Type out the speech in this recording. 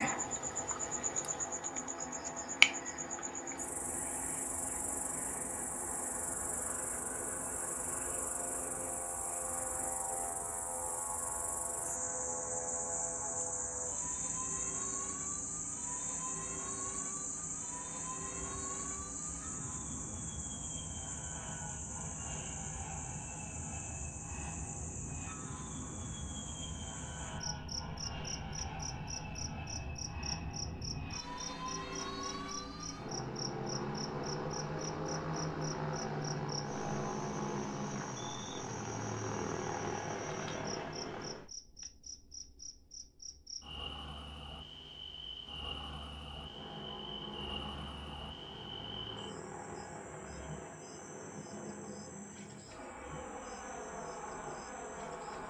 (no speech)